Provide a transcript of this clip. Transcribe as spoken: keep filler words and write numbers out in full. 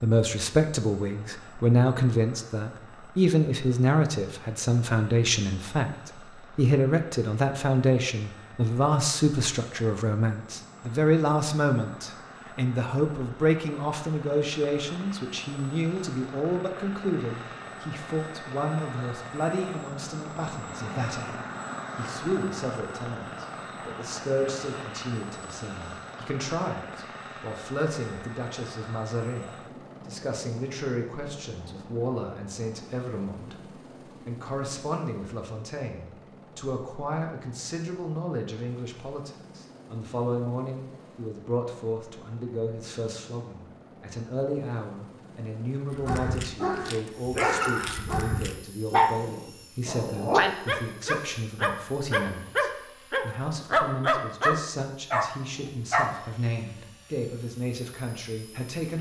The most respectable Whigs were now convinced that, even if his narrative had some foundation in fact, he had erected on that foundation a vast superstructure of romance. The very last moment, in the hope of breaking off the negotiations which he knew to be all but concluded, he fought one of the most bloody and obstinate battles of that age. He swooned several times, but the scourge still continued to descend. He contrived, while flirting with the Duchess of Mazarin, discussing literary questions with Waller and Saint Evremond, and corresponding with La Fontaine, to acquire a considerable knowledge of English politics. On the following morning, he was brought forth to undergo his first flogging. At an early hour, an innumerable multitude filled all the streets from Greengate to the Old Bailey. He said that, with the exception of about forty members, the House of Commons was just such as he should himself have named. Gabe of his native country had taken